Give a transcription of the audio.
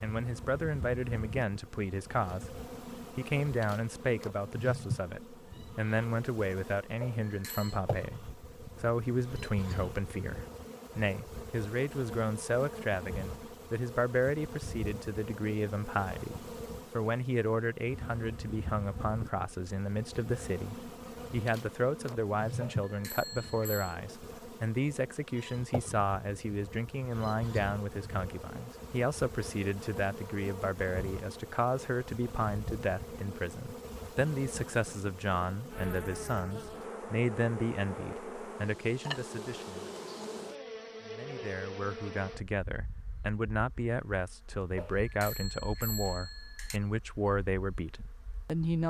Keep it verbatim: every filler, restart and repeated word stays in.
And when his brother invited him again to plead his cause, he came down and spake about the justice of it, and then went away without any hindrance from Pompey. So he was between hope and fear. Nay, his rage was grown so extravagant that his barbarity proceeded to the degree of impiety. For when he had ordered eight hundred to be hung upon crosses in the midst of the city, he had the throats of their wives and children cut before their eyes, and these executions he saw as he was drinking and lying down with his concubines. He also proceeded to that degree of barbarity as to cause her to be pined to death in prison. Then these successes of John and of his sons made them be envied, and occasioned a sedition. And many there were who got together, and would not be at rest till they brake out into open war, in which war they were beaten. And he not